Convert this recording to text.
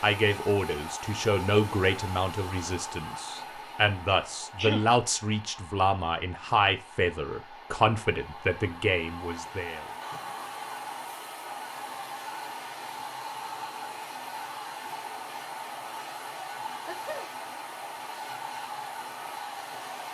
I gave orders to show no great amount of resistance, and thus the louts reached Vlama in high feather, confident that the game was theirs.